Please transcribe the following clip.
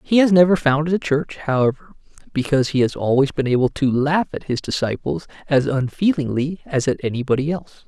He has never founded a church, however, because he has always been able to laugh at his disciples as unfeelingly as at anybody else.